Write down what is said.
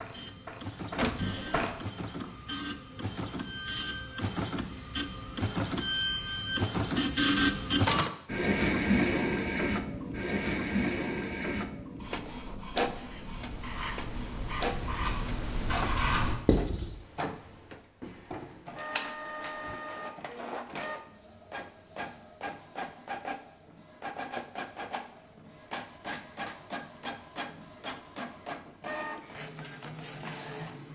(no speech)